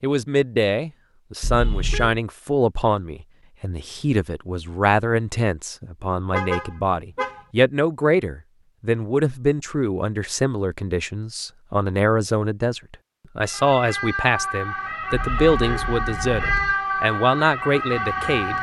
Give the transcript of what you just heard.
It was midday, the sun was shining full upon me, and the heat of it was rather intense upon my naked body, yet no greater than would have been true under similar conditions on an Arizona desert. I saw as we passed them that the buildings were deserted, and while not greatly decayed,